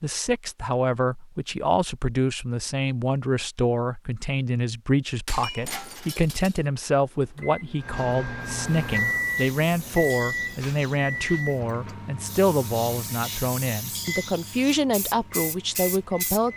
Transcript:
The sixth, however, which he also produced from the same wondrous store contained in his breeches pocket, he contented himself with what he called snicking. They ran 4, and then they ran 2 more, and still the ball was not thrown in. The confusion and uproar which they were compelled